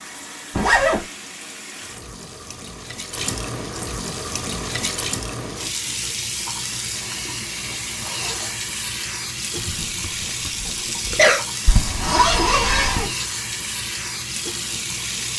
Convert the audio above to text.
(no speech)